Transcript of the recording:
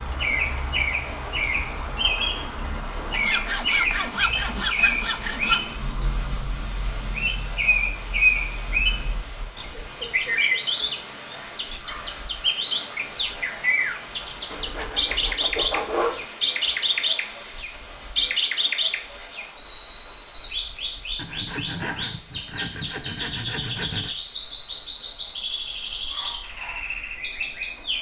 (no speech)